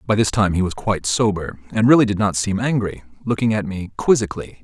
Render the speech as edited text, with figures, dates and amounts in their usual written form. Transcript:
By this time he was quite sober and really did not seem angry, looking at me quizzically.